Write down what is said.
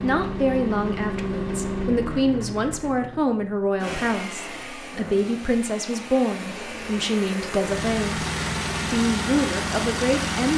Not very long afterwards, when the queen was once more at home in her royal palace, a baby princess was born, whom she named Desiree, the ruler of a great